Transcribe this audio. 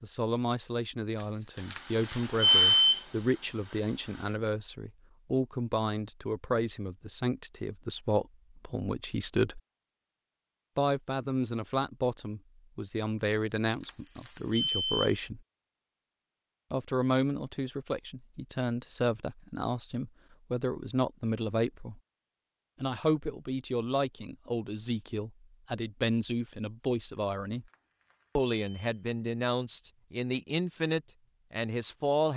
The solemn isolation of the island tomb, the open breviary, the ritual of the ancient anniversary, all combined to appraise him of the sanctity of the spot upon which he stood. 5 fathoms and a flat bottom was the unvaried announcement after each operation. After a moment or two's reflection, he turned to Servadac and asked him whether it was not the middle of April. "And I hope it will be to your liking, old Ezekiel," added Ben Zoof in a voice of irony. Napoleon had been denounced in the Infinite, and his fall